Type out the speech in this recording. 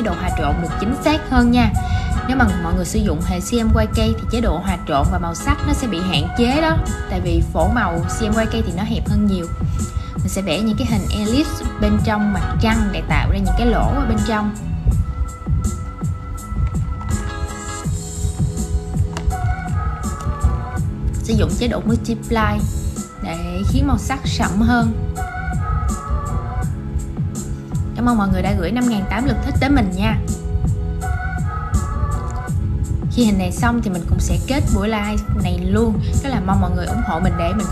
độ hòa trộn được chính xác hơn nha. Nếu mà mọi người sử dụng hệ CMYK thì chế độ hòa trộn và màu sắc nó sẽ bị hạn chế đó. Tại vì phổ màu CMYK thì nó hẹp hơn nhiều. Mình sẽ vẽ những cái hình ellipse bên trong mặt trăng để tạo ra những cái lỗ ở bên trong. Sử dụng chế độ Multiply để khiến màu sắc sẫm hơn. Cảm ơn mọi người đã gửi 5.800 lượt thích tới mình nha. Khi hình này xong thì mình cũng sẽ kết buổi live này luôn. Đó là mong mọi người ủng hộ mình để mình